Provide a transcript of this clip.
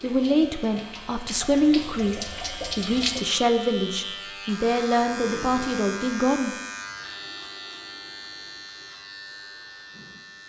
They were late when, after swimming the creek, they reached the Shell village and there learned that the party had already gone.